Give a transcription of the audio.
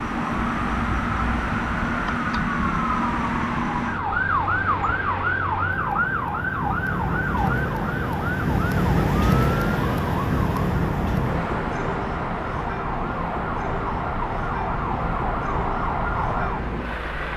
(no speech)